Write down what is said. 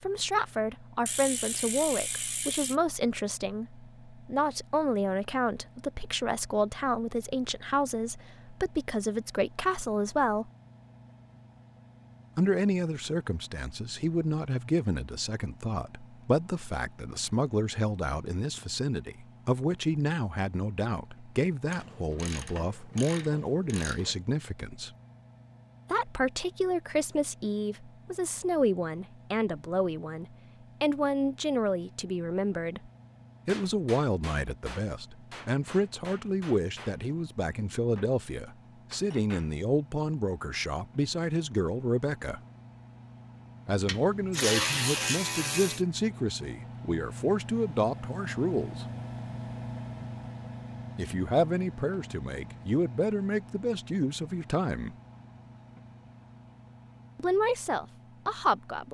From Stratford, our friends went to Warwick, which is most interesting, not only on account of the picturesque old town with its ancient houses, but because of its great castle as well. Under any other circumstances, he would not have given it a second thought, but the fact that the smugglers held out in this vicinity, of which he now had no doubt, gave that hole in the bluff more than ordinary significance. That particular Christmas Eve was a snowy one and a blowy one, and one generally to be remembered. It was a wild night at the best, and Fritz heartily wished that he was back in Philadelphia, sitting in the old pawnbroker's shop beside his girl Rebecca. As an organization which must exist in secrecy, we are forced to adopt harsh rules. If you have any prayers to make, you had better make the best use of your time. Myself, a hobgoblin.